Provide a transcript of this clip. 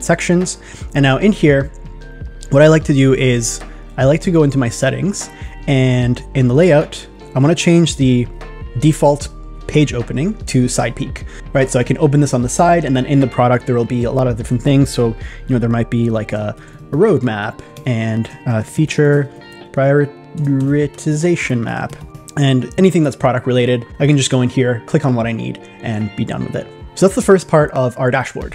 sections. And now in here, what I like to do is I like to go into my settings, and in the layout, I'm going to change the default page opening to side peek, right? So I can open this on the side, and then in the product, there will be a lot of different things. So, you know, there might be like a roadmap and a feature prioritization map, and anything that's product related. I can just go in here, click on what I need, and be done with it. So that's the first part of our dashboard.